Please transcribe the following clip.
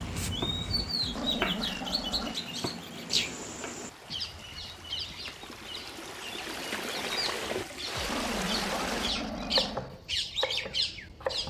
(no speech)